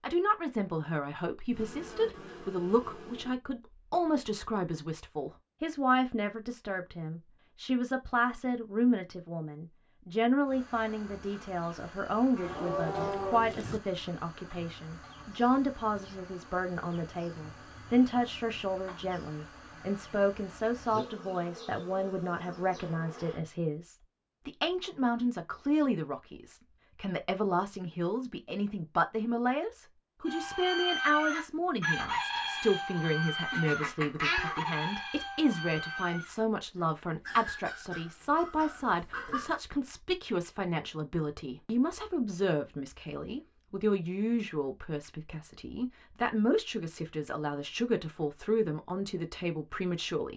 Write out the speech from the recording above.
"I do not resemble her, I hope," he persisted, with a look which I could almost describe as wistful. His wife never disturbed him. She was a placid, ruminative woman, generally finding the details of her own weekly budget quite a sufficient occupation. John deposited his burden on the table, then touched her shoulder gently, and spoke in so soft a voice that one would not have recognized it as his. "The ancient mountains are clearly the Rockies. Can the everlasting hills be anything but the Himalayas? Could you spare me an hour this morning?" he asked, still fingering his hat nervously with his puffy hand. It is rare to find so much love for an abstract study side by side with such conspicuous financial ability. You must have observed, Miss Cayley, with your usual perspicacity, that most sugar sifters allow the sugar to fall through them onto the table prematurely.